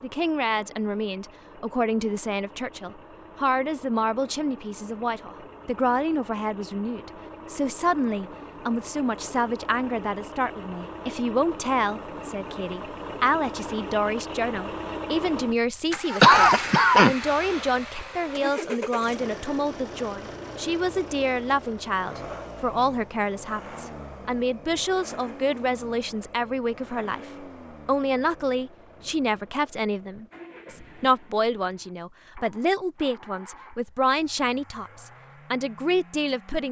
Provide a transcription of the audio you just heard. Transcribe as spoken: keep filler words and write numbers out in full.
The king read and remained, according to the saying of Churchill, hard as the marble chimney-pieces of Whitehall. The growling overhead was renewed, so suddenly and with so much savage anger that it startled me. "If you won't tell," said Katy, "I'll let you see Dorry's journal." Even demure Cecy was pleased, when Dorry and John kicked their heels on the ground in a tumult of joy. She was a dear, loving child, for all her careless habits, and made bushels of good resolutions every week of her life. Only unluckily, she never kept any of them. Not boiled ones, you know, but little baked ones with brown shiny tops, and a great deal of pudding